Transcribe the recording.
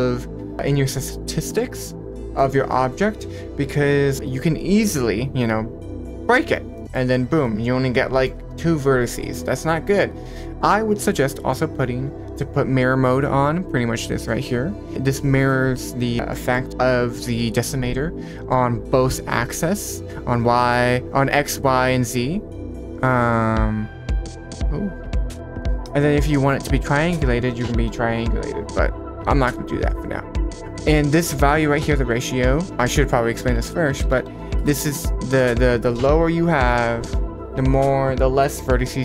in your statistics of your object, because you can easily, you know, break it, and then boom, you only get like 2 vertices. That's not good. I would suggest also put mirror mode on, pretty much this right here. This mirrors the effect of the decimator on both axes, on X, Y, and Z. And then if you want it to be triangulated, you can be triangulated, but I'm not going to do that for now. And this value right here, the ratio, I should probably explain this first, but this is the lower you have, the less vertices